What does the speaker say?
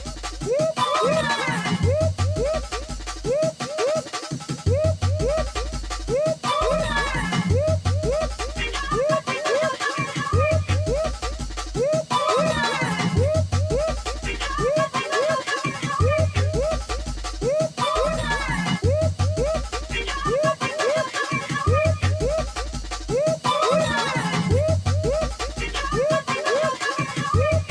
(no speech)